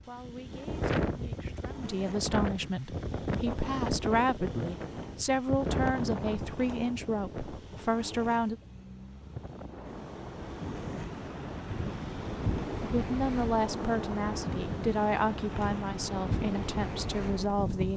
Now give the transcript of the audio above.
While we gazed at the extremity of astonishment, he passed rapidly several turns of a 3-inch rope, first around with none the less pertinacity did I occupy myself in attempts to resolve the